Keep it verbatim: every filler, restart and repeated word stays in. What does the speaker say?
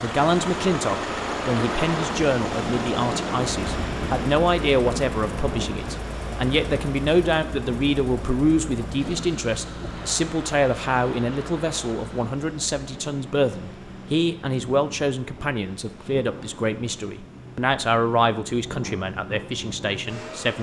Gallant McClintock, when he penned his journal amid the Arctic ices, had no idea whatever of publishing it, and yet there can be no doubt that the reader will peruse with the deepest interest a simple tale of how, in a little vessel of one hundred seventy tons burthen, he and his well-chosen companions have cleared up this great mystery. Announce our arrival to his countrymen at their fishing station, seven